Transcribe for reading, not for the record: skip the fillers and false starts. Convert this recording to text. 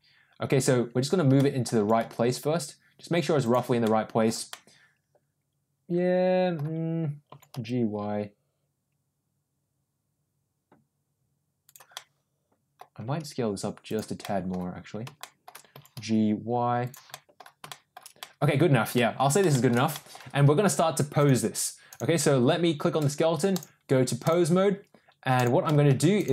Okay, so we're just going to move it into the right place first. Just make sure it's roughly in the right place. Yeah, GY. I might scale this up just a tad more, actually. GY. Okay, good enough. Yeah, I'll say this is good enough. And we're going to start to pose this. Okay, so let me click on the skeleton, go to pose mode. And what I'm going to do